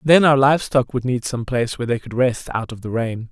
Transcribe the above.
Then our livestock would need some place where they could rest out of the rain.